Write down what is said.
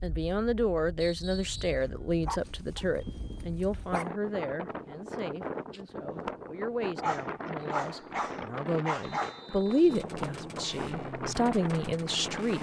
And beyond the door, there's another stair that leads up to the turret. And you'll find her there, and safe. And so, go your ways now, my loves, and I'll go mine. Believe it, gasped she, stopping me in the street